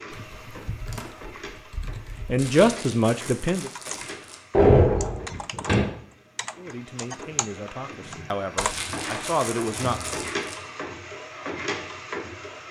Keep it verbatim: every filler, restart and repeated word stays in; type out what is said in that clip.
And just as much depends to maintain his autocracy. However, I saw that it was not